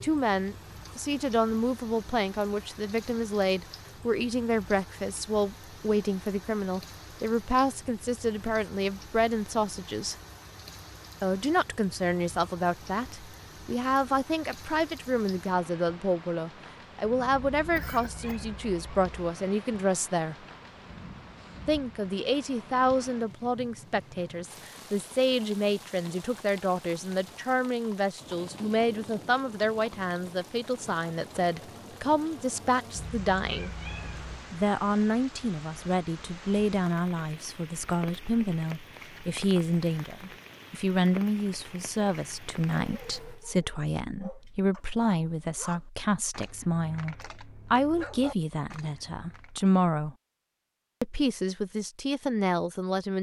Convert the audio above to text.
2 men, seated on the movable plank on which the victim is laid, were eating their breakfasts while waiting for the criminal. Their repast consisted apparently of bread and sausages. "Oh, do not concern yourself about that. We have, I think, a private room in the Casa del Popolo. I will have whatever costumes you choose brought to us, and you can dress there." Think of the 80,000 applauding spectators, the sage matrons who took their daughters, and the charming vestals who made with the thumb of their white hands the fatal sign that said, "Come, dispatch the dying." "There are 19 of us ready to lay down our lives for the Scarlet Pimpernel, if he is in danger. If you render me useful service tonight, citoyenne," he replied with a sarcastic smile, "I will give you that letter tomorrow." To pieces with his teeth and nails and let him